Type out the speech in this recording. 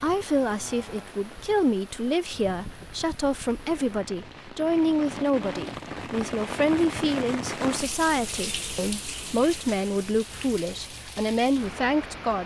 I feel as if it would kill me to live here, shut off from everybody, joining with nobody, with no friendly feelings or society. Most men would look foolish, and a man who thanked God